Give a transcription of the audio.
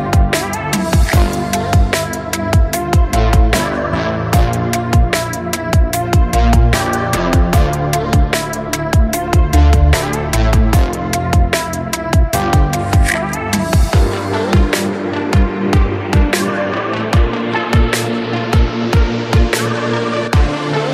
(no speech)